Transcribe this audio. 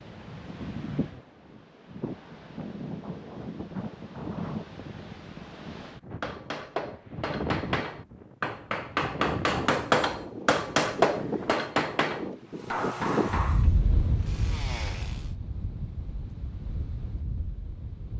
(no speech)